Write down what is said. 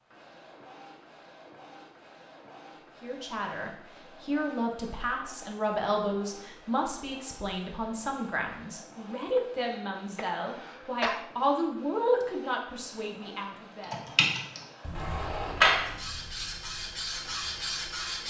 Here chatter, here love to pass and rub elbows, must be explained upon some grounds. Rent them, ma'amselle? Why, all the world could not persuade me out of them.